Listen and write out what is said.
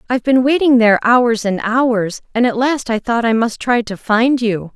I've been waiting there hours and hours, and at last I thought I must try to find you.